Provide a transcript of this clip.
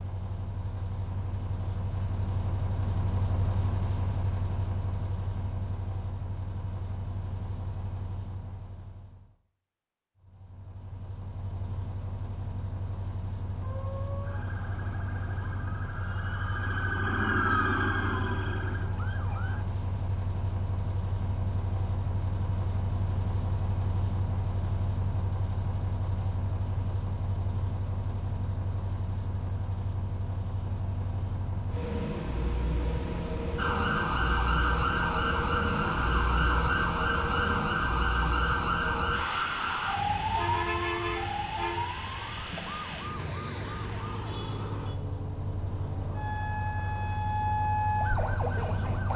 (no speech)